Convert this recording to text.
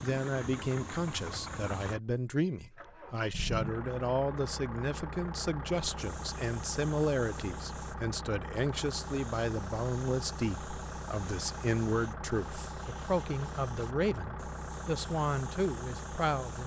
Then I became conscious that I had been dreaming. I shuddered at all the significant suggestions and similarities, and stood anxiously by the boundless deep of this inward truth. The croaking of the raven. The swan, too, is proud